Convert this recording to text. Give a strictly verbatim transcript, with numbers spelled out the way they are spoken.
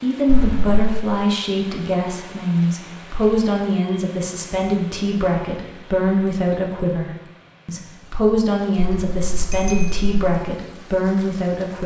Even the butterfly-shaped gas flames posed on the ends of the suspended T-bracket burn without a quiver. Posed on the ends of the suspended T-bracket burn without a quiver.